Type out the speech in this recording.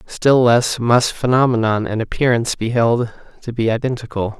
Still less must phenomenon and appearance be held to be identical.